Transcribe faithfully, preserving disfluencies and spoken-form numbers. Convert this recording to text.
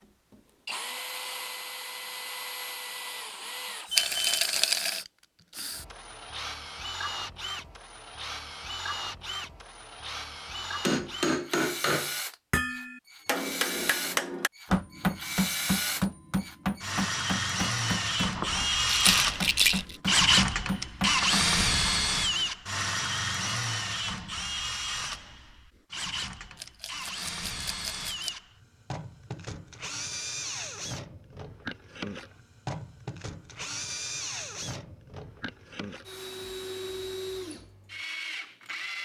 (no speech)